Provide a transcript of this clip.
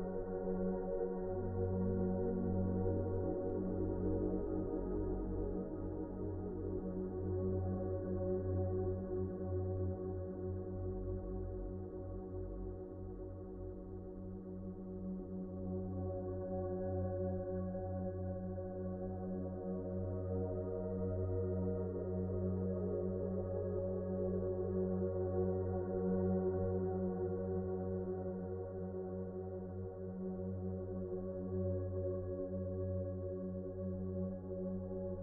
(no speech)